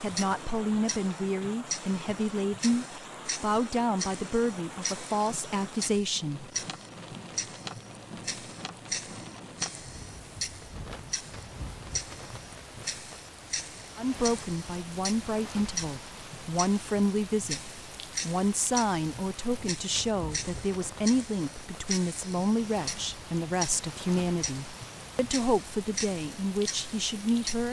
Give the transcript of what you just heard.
Had not Paulina been weary and heavy-laden, bowed down by the burden of a false accusation? Unbroken by one bright interval, one friendly visit, one sign or token to show that there was any link between this lonely wretch and the rest of humanity, and to hope for the day in which he should meet her